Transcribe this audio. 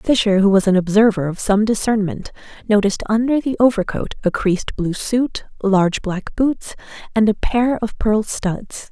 Fisher, who was an observer of some discernment, noticed under the overcoat a creased blue suit, large black boots, and a pair of pearl studs.